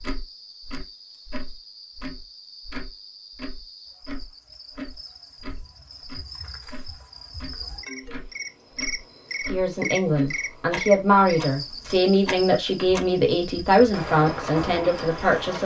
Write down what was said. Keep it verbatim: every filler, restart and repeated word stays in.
Years in England, and he had married her, same evening that she gave me the eighty thousand francs intended for the purchase